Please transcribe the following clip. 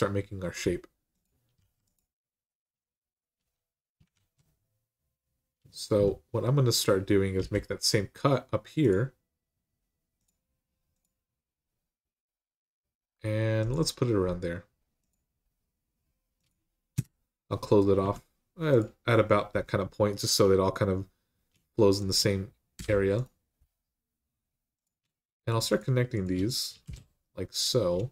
start making our shape. So what I'm going to start doing is make that same cut up here. And let's put it around there. I'll close it off at about that kind of point, just so it all kind of flows in the same area. And I'll start connecting these like so.